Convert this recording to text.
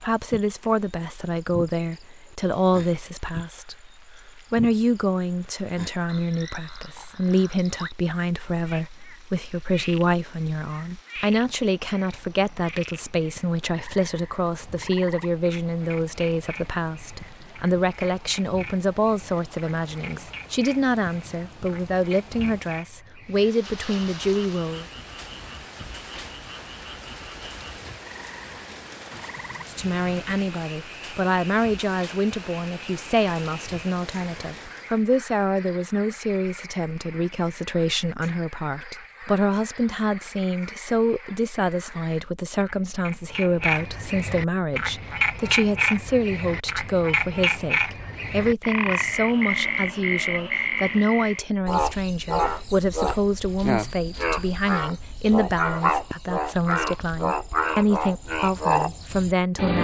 Perhaps it is for the best that I go there till all this is past. When are you going to enter on your new practice and leave Hintock behind forever with your pretty wife on your arm? I naturally cannot forget that little space in which I flitted across the field of your vision in those days of the past, and the recollection opens up all sorts of imaginings. She did not answer, but without lifting her dress, waded between the dewy row. To marry anybody, but I'll marry Giles Winterbourne if you say I must as an alternative. From this hour there was no serious attempt at recalcitration on her part, but her husband had seemed so dissatisfied with the circumstances hereabout since their marriage that she had sincerely hoped to go for his sake. Everything was so much as usual that no itinerant stranger would have supposed a woman's fate to be hanging in the balance at that summer's decline. Anything of her from then till now